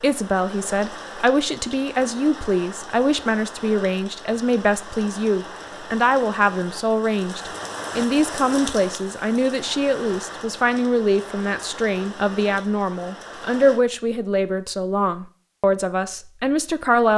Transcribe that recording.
"Isabel," he said, "I wish it to be as you please. I wish matters to be arranged as may best please you, and I will have them so arranged." In these commonplaces I knew that she at least was finding relief from that strain of the abnormal under which we had labored so long, boards of us, and Mr. Carlyle